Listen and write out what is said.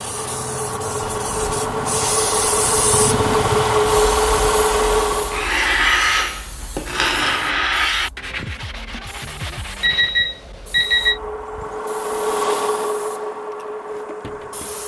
(no speech)